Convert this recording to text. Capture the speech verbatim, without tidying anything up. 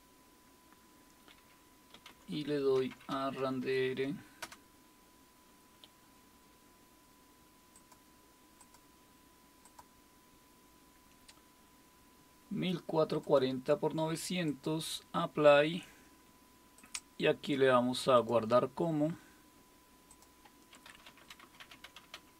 y le doy a render mil cuatrocientos cuarenta por novecientos, apply, y aquí le vamos a guardar como,